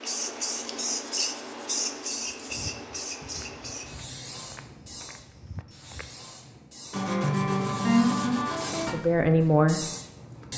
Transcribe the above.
To bear anymore.